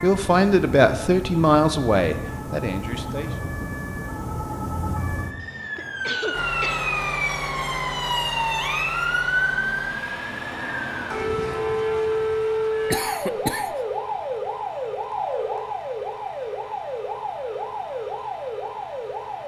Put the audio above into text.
You'll find it about 30 miles away at Andrews Station.